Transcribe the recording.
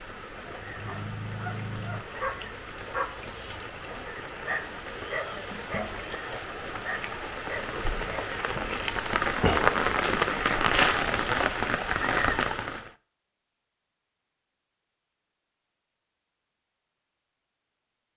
(no speech)